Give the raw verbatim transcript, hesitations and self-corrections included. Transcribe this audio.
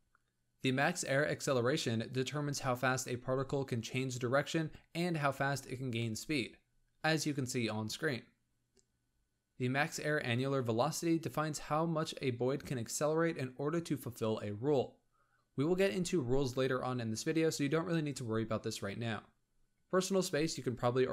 The max air acceleration determines how fast a particle can change direction and how fast it can gain speed, as you can see on screen. The max air annular velocity defines how much a Boyd can accelerate in order to fulfill a rule. We will get into rules later on in this video, so you don't really need to worry about this right now. Personal space you can probably